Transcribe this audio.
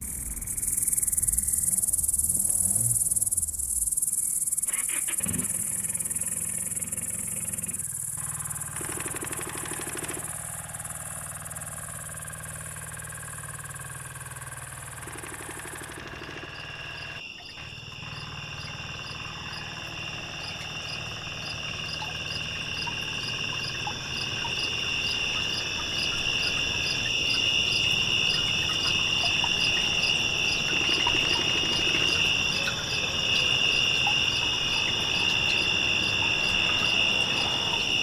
(no speech)